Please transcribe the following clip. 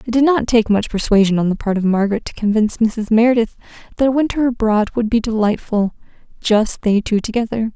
It did not take much persuasion on the part of Margaret to convince Mrs. Meredith that a winter abroad would be delightful, just they two together.